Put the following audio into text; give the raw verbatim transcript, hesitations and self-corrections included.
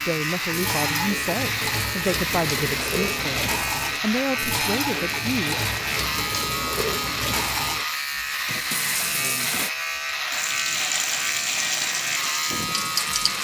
They must have rethought it themselves, if they could find a good excuse for it, and they are persuaded that you...